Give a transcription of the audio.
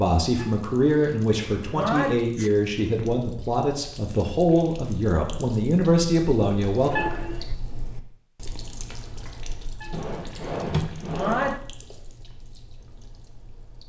Bossi from a career in which for 28 years she had won the plaudits of the whole of Europe when the University of Bologna welcomed.